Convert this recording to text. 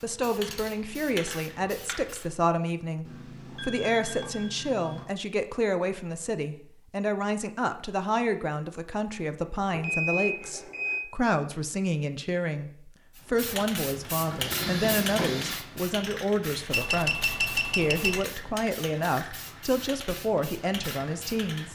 The stove is burning furiously at its sticks this autumn evening, for the air sits in chill as you get clear away from the city and are rising up to the higher ground of the country of the pines and the lakes. Crowds were singing and cheering. First one boy's father, and then another's, was under orders for the front. Here he worked quietly enough till just before he entered on his teens.